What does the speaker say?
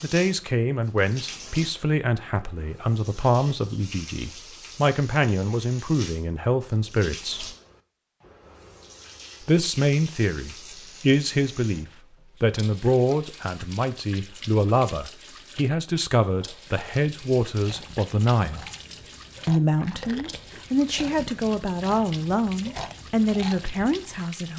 The days came and went peacefully and happily under the palms of Ujiji. My companion was improving in health and spirits. This main theory is his belief that in the broad and mighty Lualaba he has discovered the headwaters of the Nile. In the mountain, and that she had to go about all alone, and that in her parents' house at